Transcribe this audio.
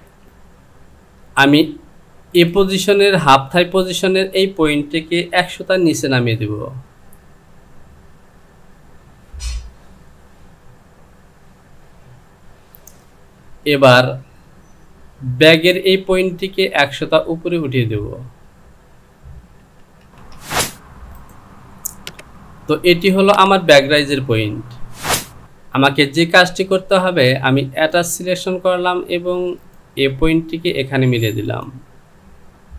আমি এ পজিশনের half thigh পজিশনের এই পয়েন্টটিকে 100 তার নিচে নামিয়ে দেব। এবার ব্যাগের এই পয়েন্টটিকে 100 তা উপরে উঠিয়ে দেব। তো এটি হলো আমার ব্যাগ রাইজের পয়েন্ট। আমাকে যে কাজটি করতে হবে, আমি অ্যাটাচ সিলেকশন করলাম এবং এই পয়েন্টটিকে এখানে মিলিয়ে দিলাম।